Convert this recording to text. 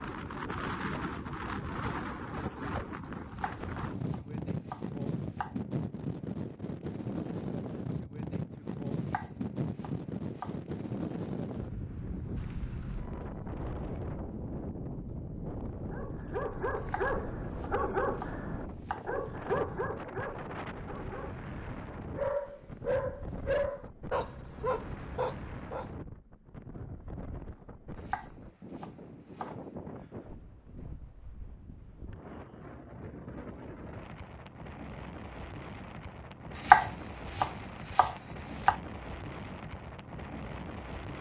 (no speech)